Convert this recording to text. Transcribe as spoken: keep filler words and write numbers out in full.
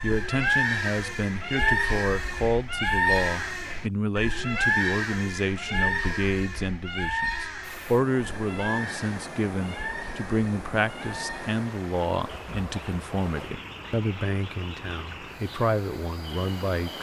Your attention has been heretofore called to the law in relation to the organization of brigades and divisions. Orders were long since given to bring the practice and the law into conformity. Another bank in town, a private one run by